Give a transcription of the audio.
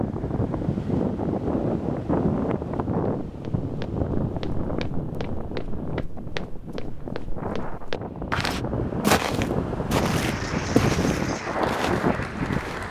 (no speech)